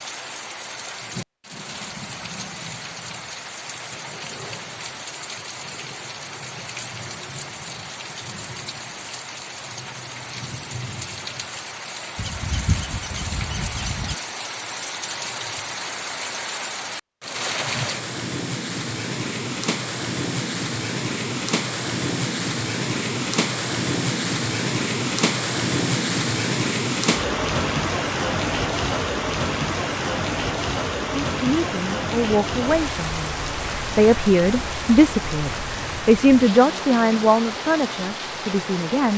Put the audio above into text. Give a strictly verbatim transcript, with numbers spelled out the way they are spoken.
To meet him or walked away from him. They appeared, disappeared. They seemed to dodge behind walnut furniture, to be seen again